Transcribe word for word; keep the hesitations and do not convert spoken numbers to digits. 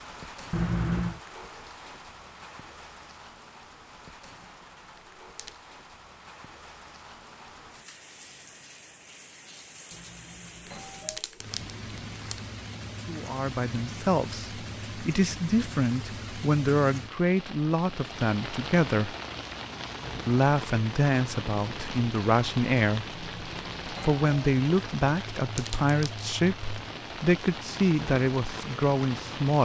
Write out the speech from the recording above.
Are by themselves. It is different when there are a great lot of them together, laugh and dance about in the rushing air, for when they looked back at the pirate ship they could see that it was growing smaller